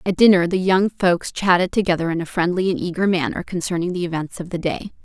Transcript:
At dinner, the young folks chatted together in a friendly and eager manner concerning the events of the day.